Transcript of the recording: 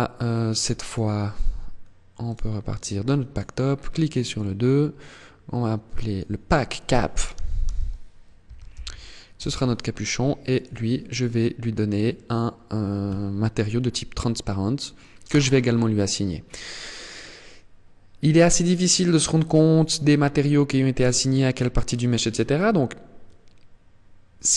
Cette fois, on peut repartir de notre pack top, cliquer sur le 2, on va appeler le pack cap. Ce sera notre capuchon et lui, je vais lui donner un matériau de type transparent que je vais également lui assigner. Il est assez difficile de se rendre compte des matériaux qui ont été assignés à quelle partie du mesh, etc. Donc,